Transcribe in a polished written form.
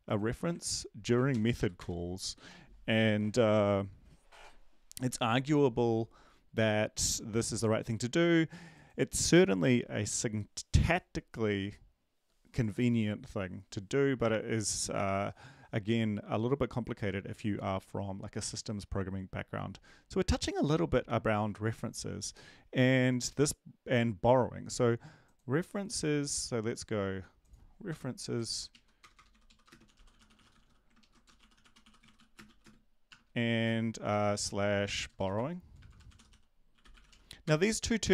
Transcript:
a reference during method calls, and it's arguable that this is the right thing to do. It's certainly a syntactically convenient thing to do, but it is again a little bit complicated if you are from like a systems programming background. So we're touching a little bit around references and borrowing. So references, so let's go references and /borrowing. Now these two terms